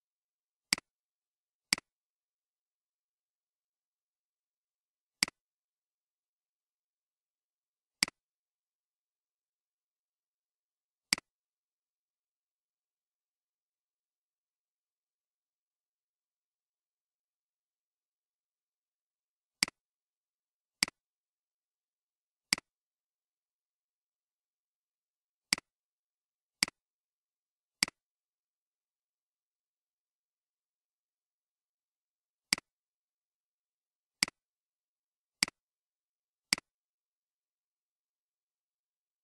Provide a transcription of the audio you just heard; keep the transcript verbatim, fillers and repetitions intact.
(no speech)